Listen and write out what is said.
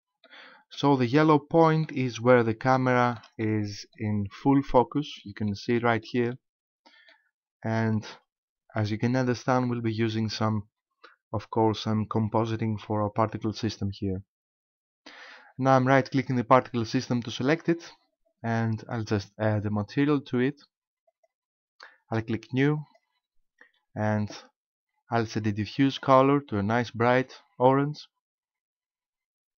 So the yellow point is where the camera is in full focus. You can see it right here, and as you can understand, we'll be using some compositing for our particle system here. Now I'm right clicking the particle system to select it, and I'll just add a material to it. I'll click new, and I'll set the diffuse color to a nice bright orange.